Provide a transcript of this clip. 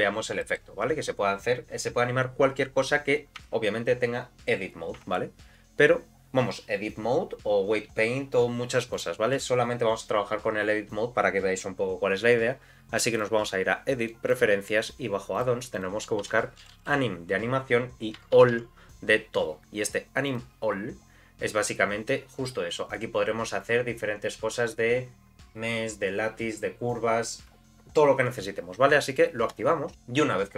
veamos el efecto, ¿vale? Que se puede hacer, se puede animar cualquier cosa que obviamente tenga Edit Mode, ¿vale? Pero, vamos, Edit Mode o Weight Paint o muchas cosas, ¿vale? Solamente vamos a trabajar con el Edit Mode para que veáis un poco cuál es la idea. Así que nos vamos a ir a Edit, Preferencias y bajo Add-ons tenemos que buscar Anim de animación y All de todo. Y este Anim All es básicamente justo eso. Aquí podremos hacer diferentes cosas de mesh, de lattice, de curvas, todo lo que necesitemos, ¿vale? Así que lo activamos y una vez que